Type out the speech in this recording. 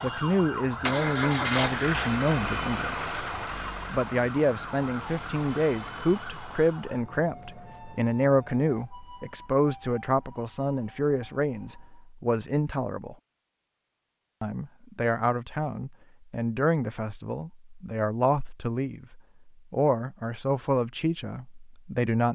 The canoe is the only means of navigation known to England. But the idea of spending 15 days cooped, cribbed, and cramped in a narrow canoe, exposed to a tropical sun and furious rains, was intolerable. They are out of town, and during the festival they are loth to leave, or are so full of chicha they do not